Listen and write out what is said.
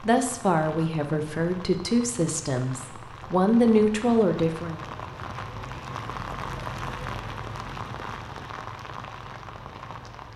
Thus far, we have referred to two systems, one the neutral or differential.